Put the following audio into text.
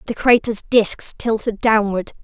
The crater's disks tilted downward,